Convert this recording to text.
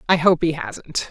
I hope he hasn't.